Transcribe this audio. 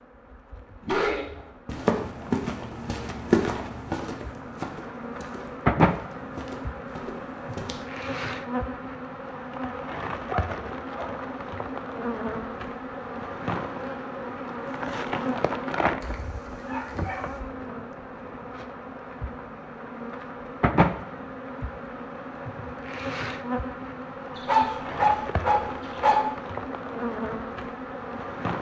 (no speech)